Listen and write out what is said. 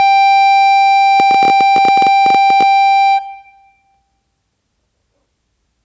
(no speech)